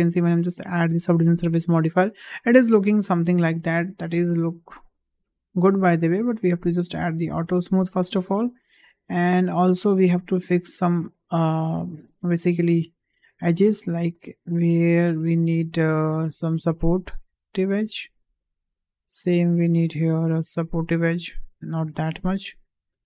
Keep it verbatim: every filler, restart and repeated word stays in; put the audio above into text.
can see when I'm just add the subdivision surface modifier, it is looking something like that. That is look good by the way, but we have to just add the auto smooth first of all, and also we have to fix some uh, basically edges, like where we need uh, some supportive edge. Same we need here a supportive edge, not that much.